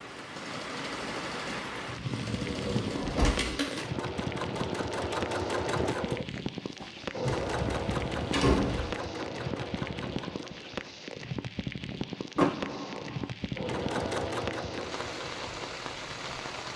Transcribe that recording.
(no speech)